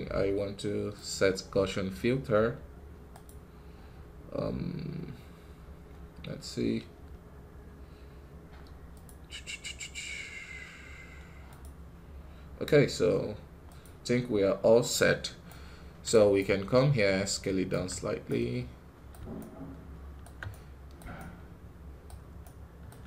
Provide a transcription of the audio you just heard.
I want to set Gaussian filter. Let's see. Okay, so I think we are all set. So we can come here, scale it down slightly.